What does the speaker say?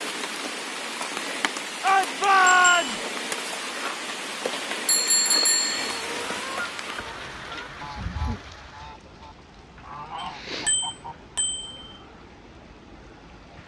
(no speech)